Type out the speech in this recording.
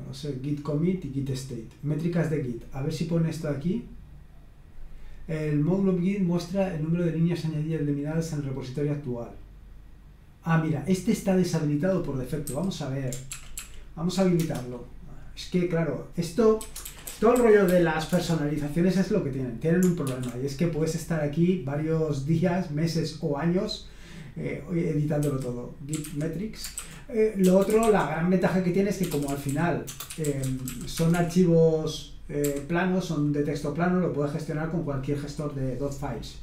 O sea, git commit y git state. Métricas de git. A ver si pone esto de aquí. El módulo git muestra el número de líneas añadidas y eliminadas en el repositorio actual. Ah, mira, este está deshabilitado por defecto. Vamos a ver. Vamos a habilitarlo. Es que, claro, esto... Todo el rollo de las personalizaciones es lo que tienen. Tienen un problema y es que puedes estar aquí varios días, meses o años editándolo todo. Git metrics. Lo otro, la gran ventaja que tiene es que como al final son archivos planos, son de texto plano, lo puedes gestionar con cualquier gestor de .files.